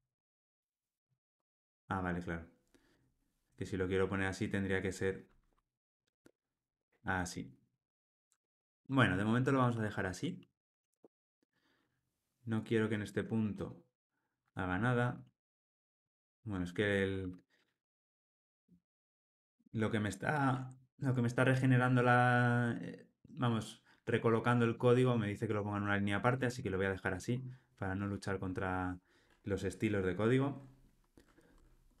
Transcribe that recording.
Ah, vale, claro. Que si lo quiero poner así tendría que ser así. Bueno, de momento lo vamos a dejar así. No quiero que en este punto haga nada. Bueno, es que lo que me está regenerando vamos, recolocando el código me dice que lo ponga en una línea aparte, así que lo voy a dejar así para no luchar contra los estilos de código.